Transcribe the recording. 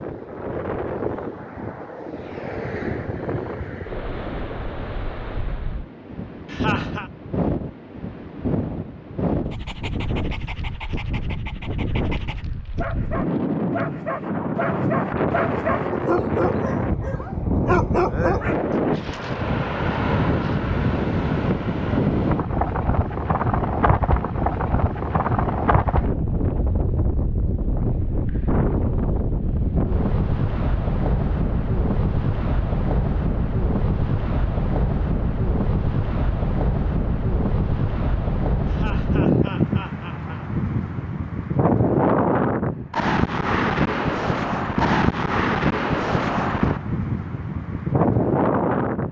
(no speech)